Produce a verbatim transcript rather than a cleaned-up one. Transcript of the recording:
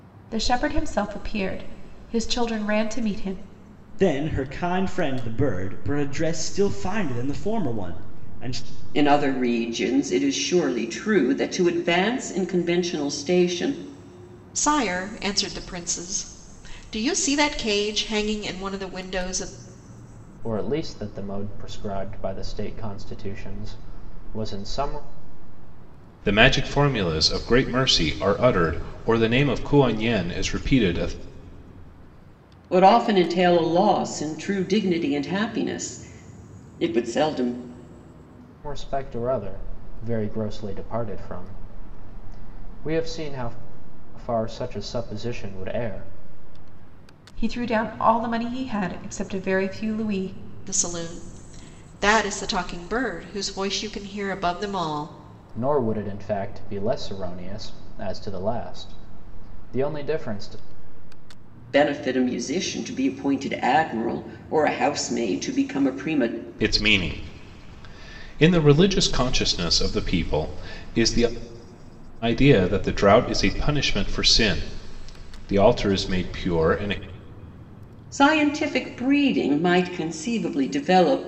The shepherd himself appeared. His children ran to meet him. Then her kind friend the bird brought a dress still finer than the former one, and in other regions it is surely true that to advance in conventional station... Sire, answered the princes, do you see that cage hanging in one of the windows of... Or at least that the mode prescribed by the state constitutions was in some... The magic formulas of great mercy are uttered, or the name of Kuan Yin is repeated of... Would often entail a loss in true dignity and happiness. It would seldom... respect or other, very grossly departed from. We have seen how far such a supposition would err. He threw down all the money he had, except a very few louis. The saloon. That is the talking bird, whose voice you can hear above them all. Nor would it in fact be less erroneous as to the last. The only difference to benefit a musician to be appointed admiral, or a housemaid to become a prima... Its meaning. In the religious consciousness of the people is the idea that the drought is a punishment for sin. The altar is made pure and... Scientific breeding might conceivably develop